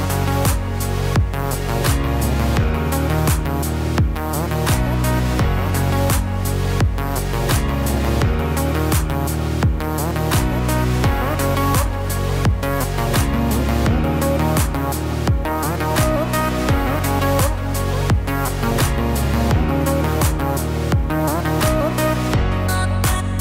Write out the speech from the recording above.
(no speech)